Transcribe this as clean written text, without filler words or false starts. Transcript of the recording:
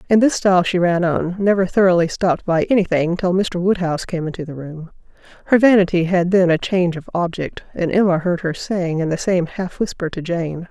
In this style she ran on, never thoroughly stopped by anything till Mr. Woodhouse came into the room. Her vanity had then a change of object, and Emma heard her saying in the same half-whisper to Jane,